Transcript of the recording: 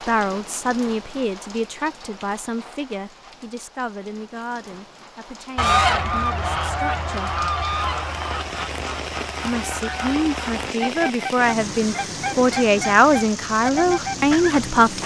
Barold suddenly appeared to be attracted by some figure he discovered in the garden appertaining to that modest structure. Am I sickening for a fever before I have been 48 hours in Cairo? Rain had puffed